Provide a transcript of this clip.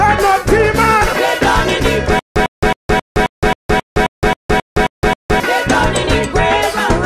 (no speech)